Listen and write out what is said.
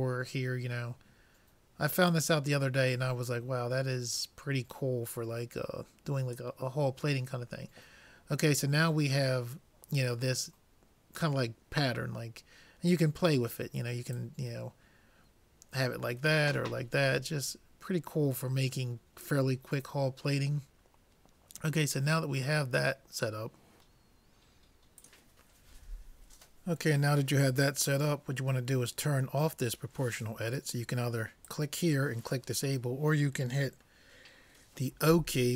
here, you know. I found this out the other day and I was like, wow, that is pretty cool for like doing like a whole plating kind of thing. Okay, so now we have, you know, this kind of like pattern, like, and you can play with it, you know, you can, you know, have it like that or like that. Just pretty cool for making fairly quick hull plating. Okay, so now that we have that set up, okay, now that you have that set up, what you want to do is turn off this proportional edit. So you can either click here and click disable, or you can hit the O key